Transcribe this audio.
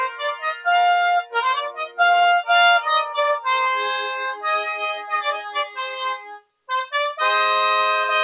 (no speech)